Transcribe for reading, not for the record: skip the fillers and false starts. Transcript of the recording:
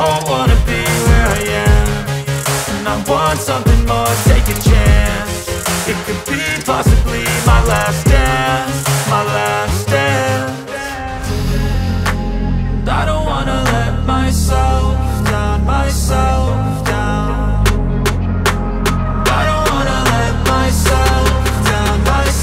I wanna be where I am, and I want something more, take a chance. It could be possibly my last dance, my last dance. And I don't wanna let myself down, myself down. I don't wanna let myself